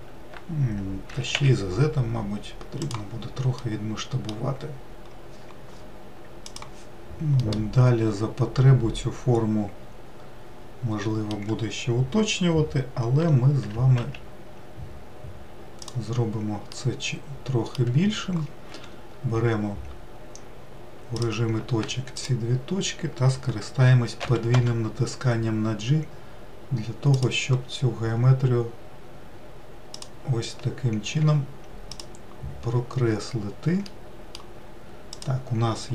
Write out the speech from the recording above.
Та ще й за Z, мабуть, потрібно буде трохи відмасштабувати. Далі за потребу цю форму можливо буде ще уточнювати, але ми з вами зробимо це трохи більшим. Беремо у режимі точок ці дві точки та скористаємось подвійним натисканням на G для того, щоб цю геометрію ось таким чином прокреслити. Так, у нас